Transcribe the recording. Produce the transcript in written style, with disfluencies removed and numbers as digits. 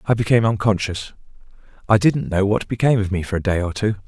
I became unconscious. I didn't know what became of me for a day or two.